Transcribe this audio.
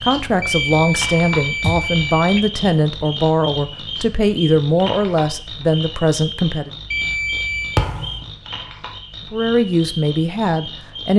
Contracts of long standing often bind the tenant or borrower to pay either more or less than the present competitor. Temporary use may be had, and